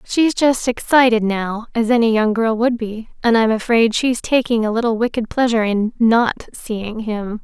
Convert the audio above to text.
She's just excited now, as any young girl would be, and I'm afraid she's taking a little wicked pleasure in not seeing him.